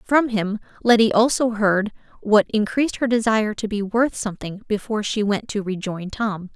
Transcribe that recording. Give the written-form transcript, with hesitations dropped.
From him, Letty also heard what increased her desire to be worth something before she went to rejoin Tom.